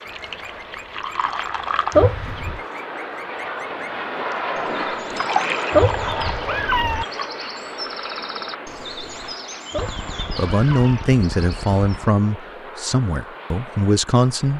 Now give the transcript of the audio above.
Oh. Of unknown things that have fallen from somewhere in Wisconsin